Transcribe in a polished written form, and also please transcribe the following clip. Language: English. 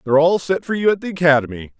They're all set for you at the Academy.